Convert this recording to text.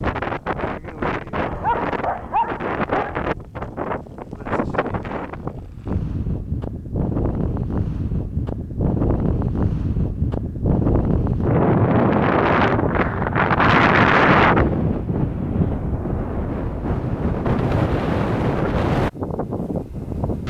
(no speech)